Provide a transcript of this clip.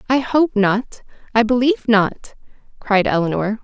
"I hope not. I believe not," cried Eleanor.